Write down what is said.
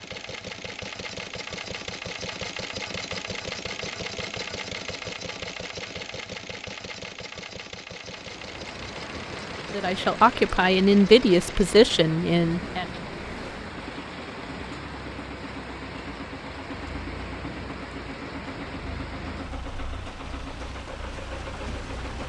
That I shall occupy an invidious position in...